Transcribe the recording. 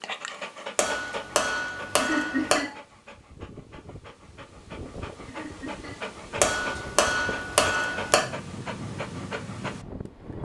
(no speech)